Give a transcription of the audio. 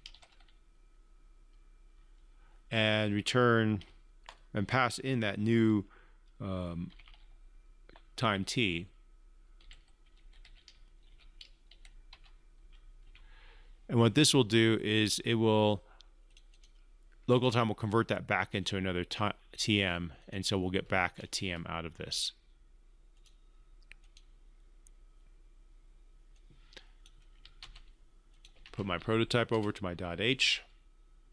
and return and pass in that new time t. And what this will do is it will, local time will convert that back into another TM, and so we'll get back a TM out of this. Put my prototype over to my .h.